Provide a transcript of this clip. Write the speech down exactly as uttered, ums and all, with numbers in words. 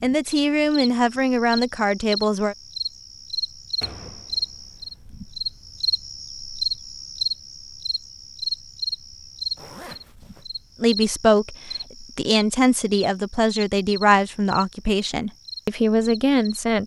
In the tea room and hovering around the card tables were bespoke the intensity of the pleasure they derived from the occupation. If he was again sent